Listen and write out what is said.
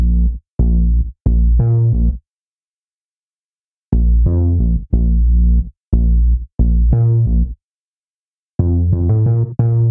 (no speech)